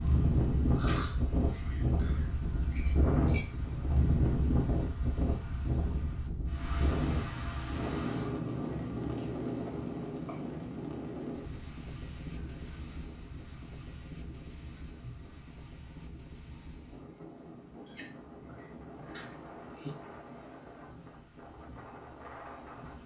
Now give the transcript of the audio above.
(no speech)